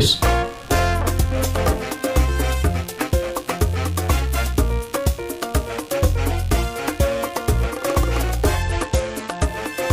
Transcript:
(no speech)